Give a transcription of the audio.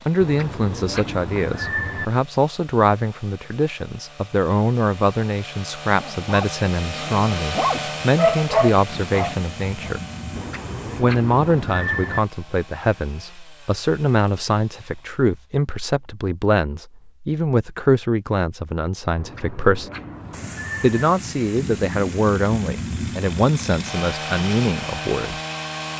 Under the influence of such ideas, perhaps also deriving from the traditions of their own or of other nations scraps of medicine and astronomy, men came to the observation of nature. When in modern times we contemplate the heavens, a certain amount of scientific truth imperceptibly blends even with the cursory glance of an unscientific person. They did not see that they had a word only, and in one sense the most unmeaning of words.